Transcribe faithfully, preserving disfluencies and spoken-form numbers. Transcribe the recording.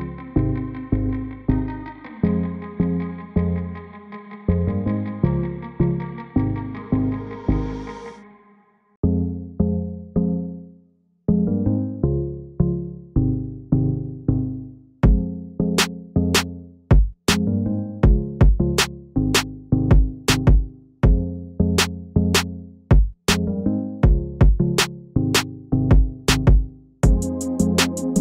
(no speech)